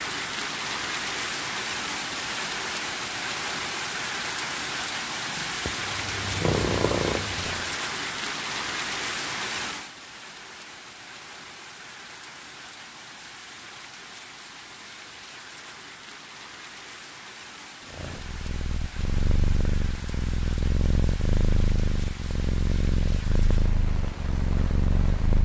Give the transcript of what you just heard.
(no speech)